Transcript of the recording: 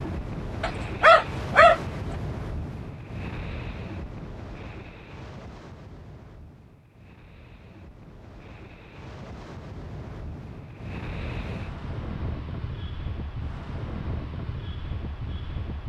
(no speech)